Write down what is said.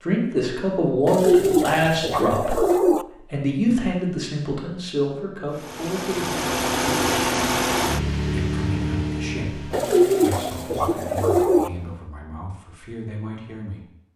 Drink this cup of water to the last drop. And the youth handed the simpleton a silver cup full of the ship. I walked over my mouth for fear they might hear me.